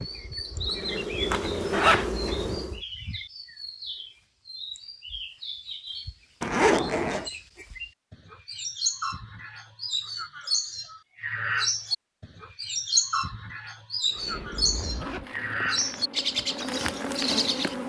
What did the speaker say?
(no speech)